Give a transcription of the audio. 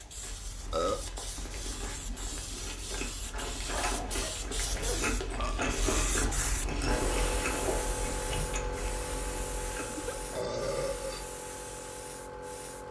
(no speech)